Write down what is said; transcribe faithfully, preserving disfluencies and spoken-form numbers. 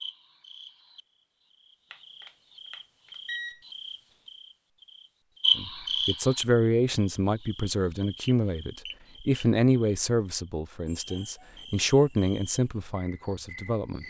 Yet such variations might be preserved and accumulated, if in any way serviceable, for instance, in shortening and simplifying the course of development.